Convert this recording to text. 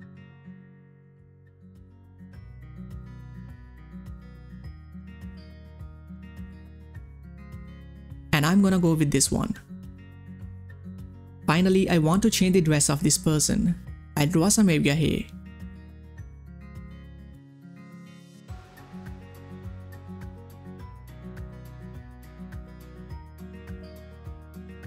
And I'm gonna go with this one. Finally, I want to change the dress of this person. I'll draw some area here.